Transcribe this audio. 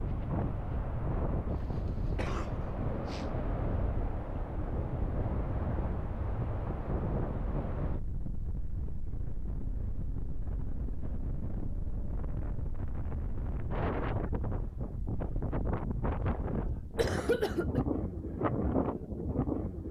(no speech)